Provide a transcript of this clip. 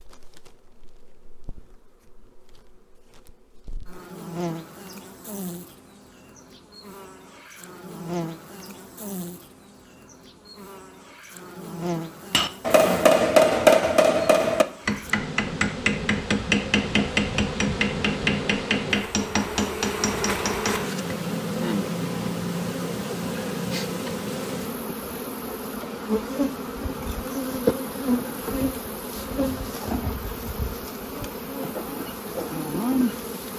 (no speech)